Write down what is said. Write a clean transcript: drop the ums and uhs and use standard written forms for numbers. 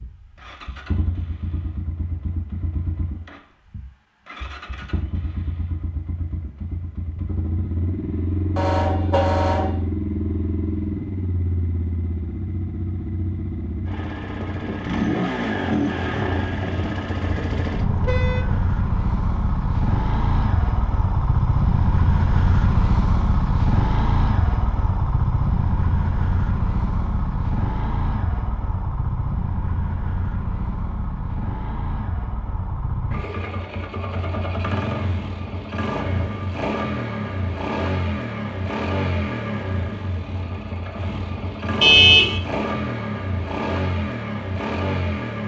(no speech)